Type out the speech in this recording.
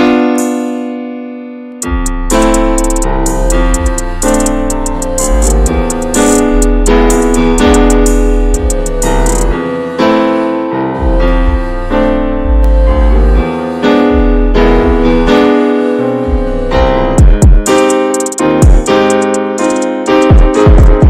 (no speech)